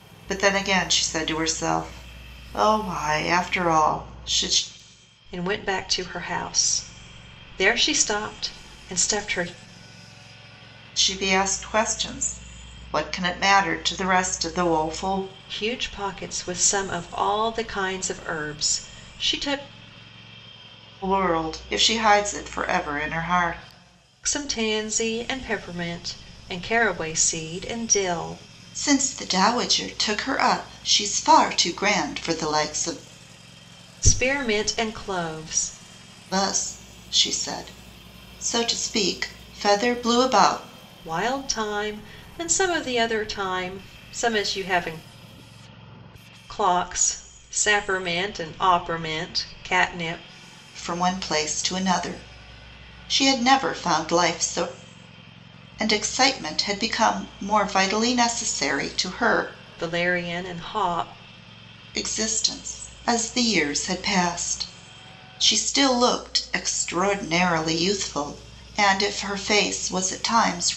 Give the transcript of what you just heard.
But then again she said to herself, "Oh, why, after all, should she?" and went back to her house. There she stopped and stuffed her. She'd be asked questions. What can it matter to the rest of the woeful? Huge pockets with some of all the kinds of herbs. She took the world if she hides it forever in her heart. Some tansy and peppermint and caraway seed and dill. Since the Dowager took her up, she's far too grand for the likes of spearmint and cloves. Thus, she said, so to speak, feather blew about. Wild thyme, and some of the other thyme, some as you have in clocks, sappermint and oppermint, catnip. From one place to another. She had never found life so, and excitement had become more vitally necessary to her valerian and hop existence as the years had passed. She still looked extraordinarily youthful, and if her face was at times